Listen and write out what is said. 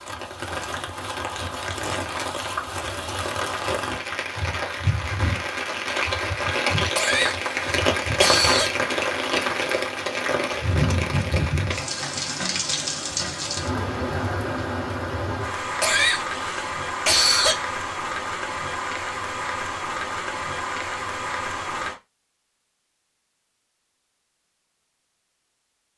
(no speech)